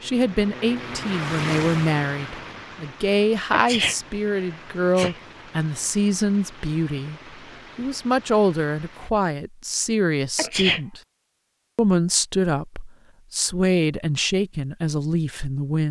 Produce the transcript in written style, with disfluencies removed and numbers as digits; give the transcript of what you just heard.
She had been 18 when they were married, a gay, high-spirited girl and the season's beauty. He was much older and a quiet, serious student. The woman stood up, swayed and shaken as a leaf in the wind.